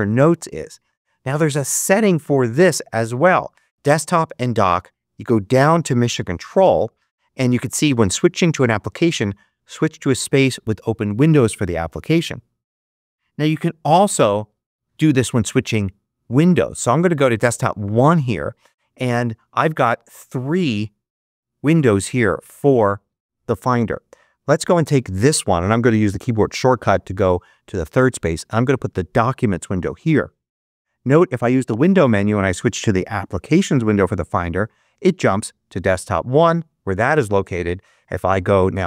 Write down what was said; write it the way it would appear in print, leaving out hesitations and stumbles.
notes is. Now there's a setting for this as well. Desktop and dock, you go down to mission control, and you can see when switching to an application, switch to a space with open windows for the application. Now you can also do this when switching windows. So I'm going to go to desktop 1 here, and I've got 3 windows here for the Finder. Let's go and take this one, and I'm going to use the keyboard shortcut to go to the 3rd space. I'm going to put the Documents window here. Note if I use the window menu and I switch to the Applications window for the Finder, it jumps to desktop 1 where that is located. If I go now